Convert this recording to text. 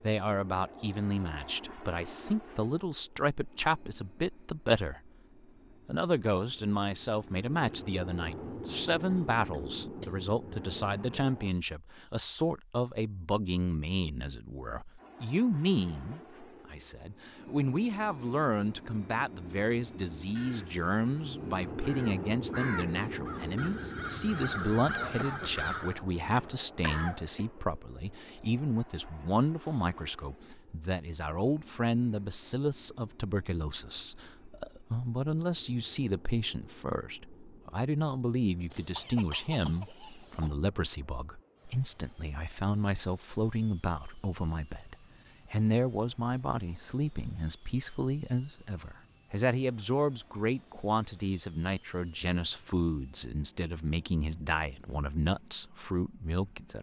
They are about evenly matched, but I think the little striped chap is a bit the better. Another ghost and myself made a match the other night. 7 battles, the result to decide the championship. A sort of a bugging main, as it were. You mean, I said, when we have learned to combat the various disease germs by pitting against them their natural enemies? See this blunt-headed chap, which we have to stain to see properly, even with this wonderful microscope. That is our old friend, the bacillus of tuberculosis. But unless you see the patient first, I do not believe you could distinguish him from the leprosy bug. Instantly, I found myself floating about over my bed, and there was my body sleeping as peacefully as ever. Is that he absorbs great quantities of nitrogenous foods instead of making his diet one of nuts, fruit, milk, etc.